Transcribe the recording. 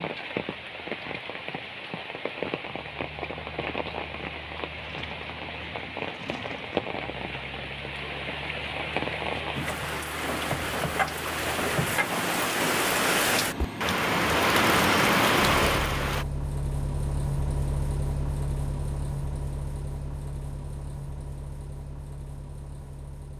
(no speech)